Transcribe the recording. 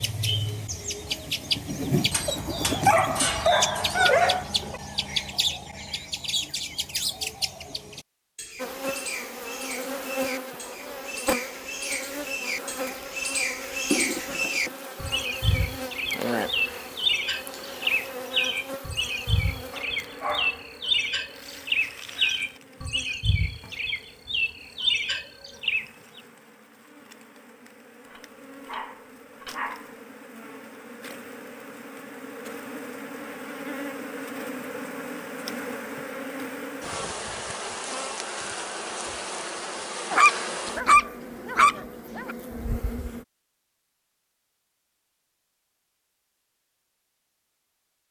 (no speech)